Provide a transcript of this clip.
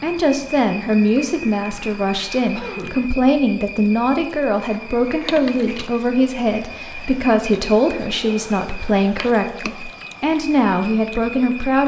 And just then her music master rushed in, complaining that the naughty girl had broken her lute over his head, because he told her she was not playing correctly. And now he had broken her proud